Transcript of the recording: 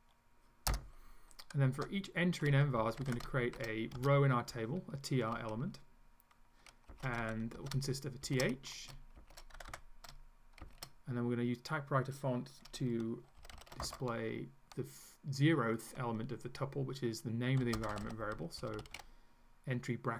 And then for each entry in NVARS, we're going to create a row in our table, a TR element, and that will consist of a TH. And then we're going to use typewriter font to display the 0th element of the tuple, which is the name of the environment variable. So entry _